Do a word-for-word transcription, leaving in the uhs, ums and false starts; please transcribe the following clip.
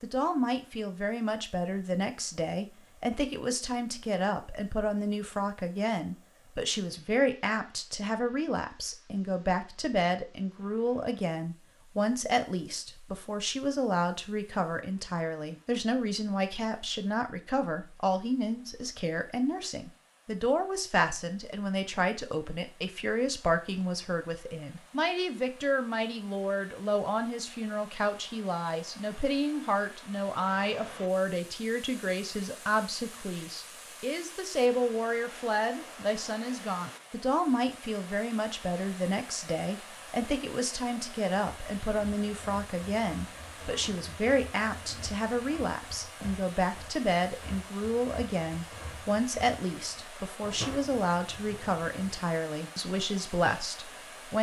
The doll might feel very much better the next day and think it was time to get up and put on the new frock again, but she was very apt to have a relapse and go back to bed and gruel again, once at least, before she was allowed to recover entirely. There's no reason why Cap should not recover. All he needs is care and nursing. The door was fastened, and when they tried to open it, a furious barking was heard within. Mighty Victor, mighty Lord, lo on his funeral couch he lies, no pitying heart, no eye afford a tear to grace his obsequies. Is the sable warrior fled? Thy son is gone. The doll might feel very much better the next day and think it was time to get up and put on the new frock again, but she was very apt to have a relapse and go back to bed and gruel again, once at least, before she was allowed to recover entirely. His wishes blessed.